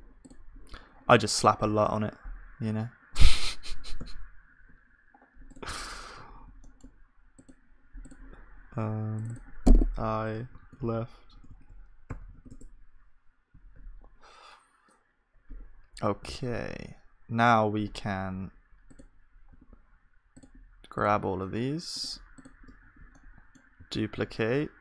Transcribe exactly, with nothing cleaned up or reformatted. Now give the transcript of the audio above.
I just slap a lot on it, you know. um, I left. Okay, now we can grab all of these, duplicate,